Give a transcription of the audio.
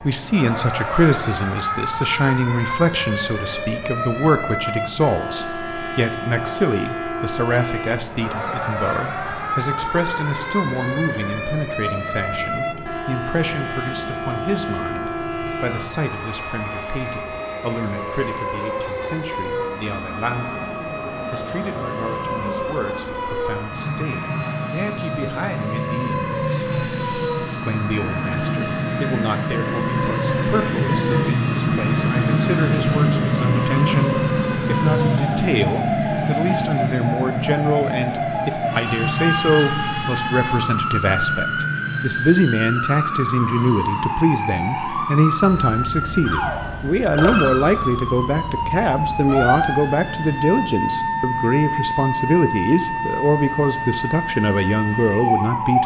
We see in such a criticism as this a shining reflection, so to speak, of the work which it exalts. Yet Maxilli, the seraphic aesthete of Edinburgh, has expressed in a still more moving and penetrating fashion the impression produced upon his mind by the sight of this primitive painting. A learned critic of the 18th century, Viale Lanzi, has treated Martoni's works with profound disdain. "There be behind me demons," exclaimed the old master. It will not therefore be thought superfluous if in this place I consider his works with some attention, if not in detail, at least under their more general and, if I dare say so, most representative aspect. This busy man taxed his ingenuity to please them, and he sometimes succeeded. "We are no more likely to go back to cabs than we are to go back to the diligence of grave responsibilities, or because the seduction of a young girl would not be